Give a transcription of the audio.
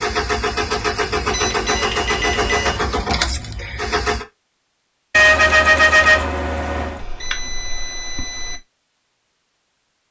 (no speech)